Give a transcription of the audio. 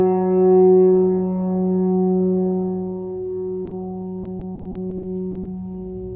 (no speech)